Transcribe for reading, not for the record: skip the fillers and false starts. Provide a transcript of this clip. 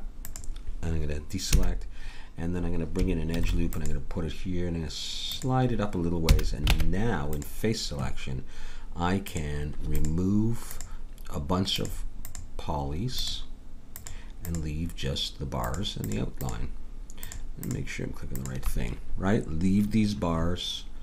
and I'm going to deselect, and then I'm going to bring in an edge loop, and I'm going to put it here, and I'm going to slide it up a little ways, and now in face selection I can remove a bunch of polys and leave just the bars and the outline. And make sure I'm clicking the right thing, right? Leave these bars